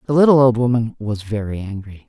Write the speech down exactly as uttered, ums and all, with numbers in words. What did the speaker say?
The little old woman was very angry.